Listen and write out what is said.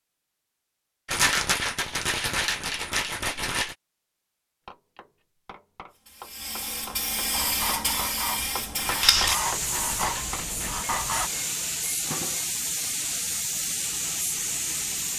(no speech)